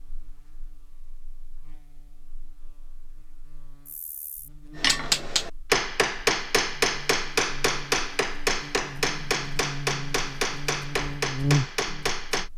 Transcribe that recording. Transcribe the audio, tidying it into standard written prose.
(no speech)